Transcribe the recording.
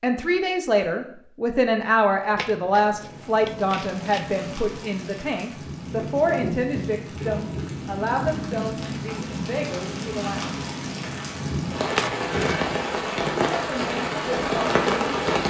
And 3 days later, within an hour after the last flight Daunton had been put into the tank, the 4 intended victims allowed themselves to be inveigled to the lounge.